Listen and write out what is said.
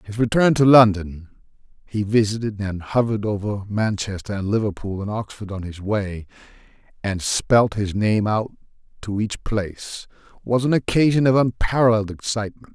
His return to London, he visited and hovered over Manchester and Liverpool and Oxford on his way, and spelt his name out to each place, was an occasion of unparalleled excitement.